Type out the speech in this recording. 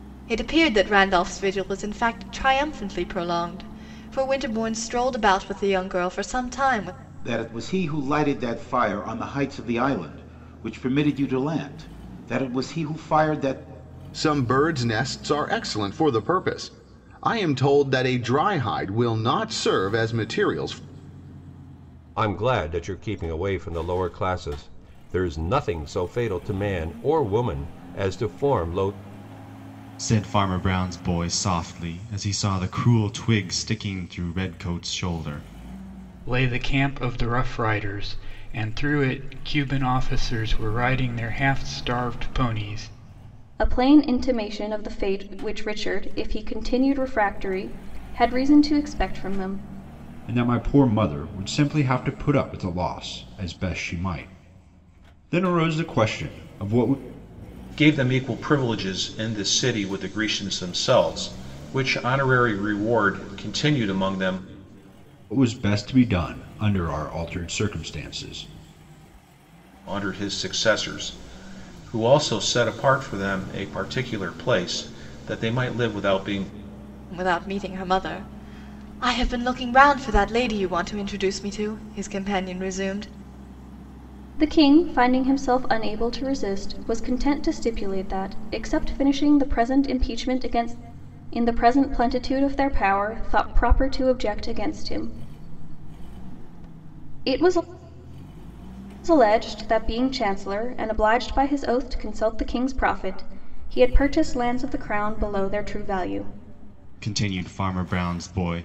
It appeared that Randolph's vigil was in fact triumphantly prolonged, for Winterbourne strolled about with the young girl for some time. That it was he who lighted that fire on the heights of the island, which permitted you to land. That it was he who fired that... Some birds' nests are excellent for the purpose. I am told that a dry hide will not serve as materials. I'm glad that you're keeping away from the lower classes. There's nothing so fatal to man or woman as to form low... said Farmer Brown's boy softly, as he saw the cruel twig sticking through Redcoat's shoulder. Lay the camp of the Rough Riders, and through it Cuban officers were riding their half-starved ponies. A plain intimation of the fate which Richard, if he continued refractory, had reason to expect from them. And that my poor mother would simply have to put up with the loss, as best she might. Then arose the question of what gave them equal privileges in this city with the Grecians themselves, which honorary reward continued among them. What was best to be done under our altered circumstances. Honored his successors, who also set apart for them a particular place, that they might live without meeting her mother. I have been looking round for that lady you want to introduce me to, his companion resumed. The king, finding himself unable to resist, was content to stipulate that, except finishing the present impeachment against, in the present plenitude of their power, thought proper to object against him. It was alleged that being chancellor, and obliged by his oath to consult the king's profit, he had purchased lands of the crown below their true value. Continued Farmer Brown's boy,